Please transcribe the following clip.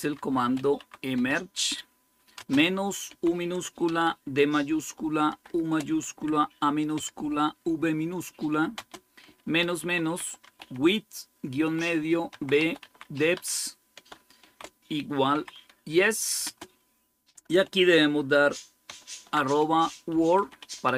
el comando emerge, menos U minúscula, D mayúscula, U mayúscula, A minúscula, V minúscula, menos menos, width, guión medio, B, depth, igual yes. Y aquí debemos dar @word para